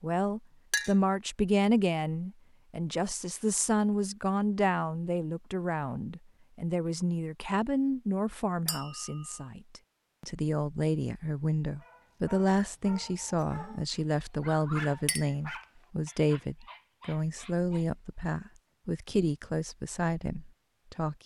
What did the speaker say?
Well, the march began again, and just as the sun was gone down, they looked around, and there was neither cabin nor farmhouse in sight. To the old lady at her window. But the last thing she saw as she left the well-beloved lane was David going slowly up the path, with Kitty close beside him, talking.